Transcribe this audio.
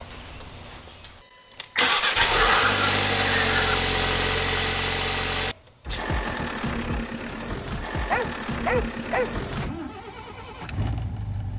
(no speech)